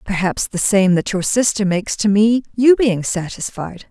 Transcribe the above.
perhaps the same that your sister makes to me, you being satisfied.